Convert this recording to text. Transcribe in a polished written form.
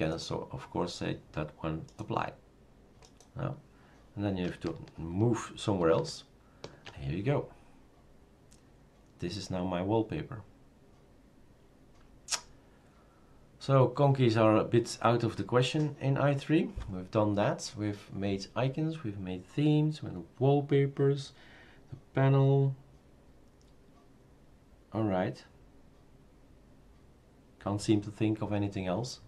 Yeah, so of course say that one apply. Now, and then you have to move somewhere else. And here you go. This is now my wallpaper. So conkeys are a bit out of the question in i3. We've done that. We've made icons, we've made themes, we've made wallpapers, the panel. Alright. Can't seem to think of anything else.